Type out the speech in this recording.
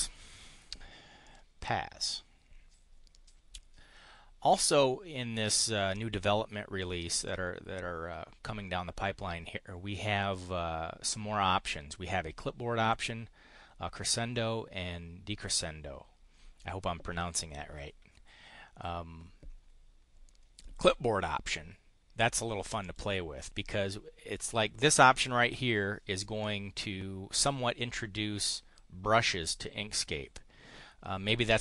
paths. Also, in this new development release that are coming down the pipeline here, we have some more options. We have a clipboard option, crescendo and decrescendo. I hope I'm pronouncing that right. Clipboard option, that's a little fun to play with, because it's like this option right here is going to somewhat introduce brushes to Inkscape. Maybe that's